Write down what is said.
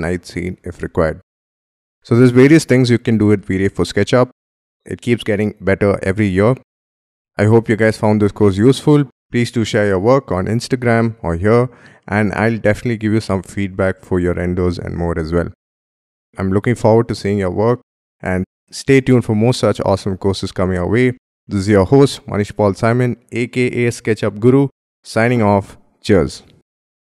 night scene if required. So there's various things you can do with V-Ray for SketchUp. It keeps getting better every year. I hope you guys found this course useful. Please do share your work on Instagram or here, and I'll definitely give you some feedback for your renders and more as well. I'm looking forward to seeing your work, and stay tuned for more such awesome courses coming our way. This is your host, Manish Paul Simon, aka SketchUp Guru, signing off. Cheers.